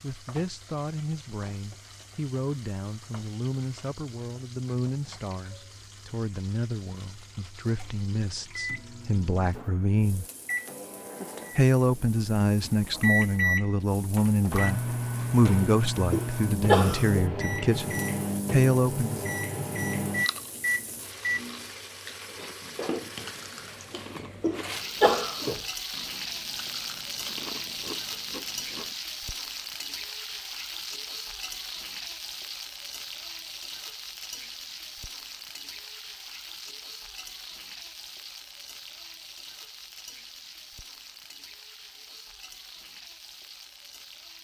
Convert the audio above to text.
With this thought in his brain, he rode down from the luminous upper world of the moon and stars toward the netherworld of drifting mists in Black Ravine. Hale opened his eyes next morning on the little old woman in black, moving ghost-like through the dim interior to the kitchen. Hale opened his eyes.